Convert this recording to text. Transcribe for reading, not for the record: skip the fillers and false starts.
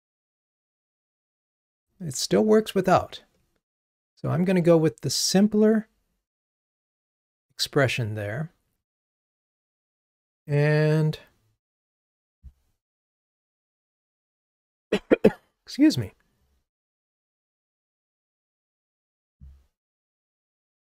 It still works without. So I'm going to go with the simpler expression there. And excuse me.